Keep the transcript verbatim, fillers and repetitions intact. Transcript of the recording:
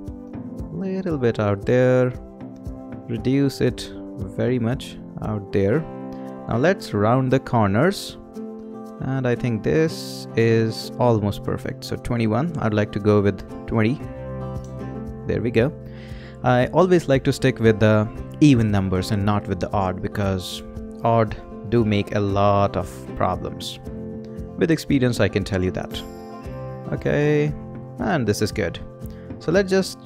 little bit out there, reduce it very much out there. Now let's round the corners, and I think this is almost perfect. So twenty-one, I'd like to go with twenty. There we go. I always like to stick with the even numbers and not with the odd, because odd do make a lot of problems. With experience, I can tell you that. Okay, and this is good. So let's just